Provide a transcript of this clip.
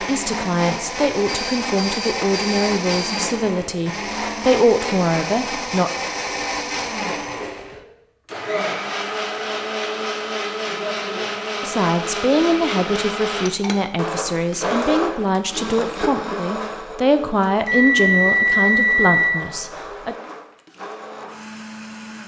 is to clients, they ought to conform to the ordinary rules of civility. They ought, moreover, not Besides, being in the habit of refuting their adversaries and being obliged to do it promptly, they acquire in general a kind of bluntness,